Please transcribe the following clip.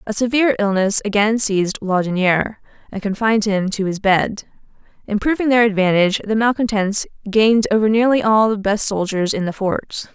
A severe illness again seized Laudonnière and confined him to his bed. Improving their advantage, the malcontents gained over nearly all the best soldiers in the forts.